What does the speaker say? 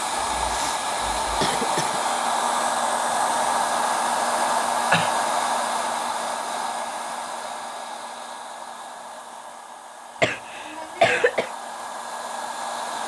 (no speech)